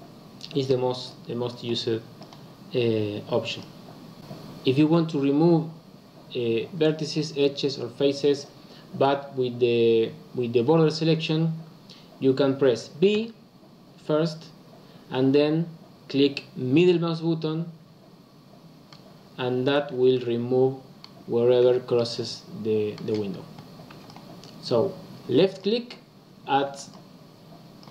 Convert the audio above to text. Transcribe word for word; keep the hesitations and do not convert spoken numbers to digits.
is the most the most used uh, option. If you want to remove uh, vertices, edges, or faces, but with the with the border selection, you can press B first, and then click middle mouse button, and that will remove wherever crosses the, the window. So left click, add